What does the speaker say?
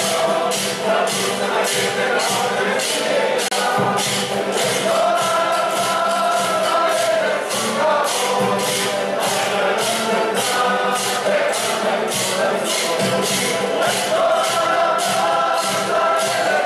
(no speech)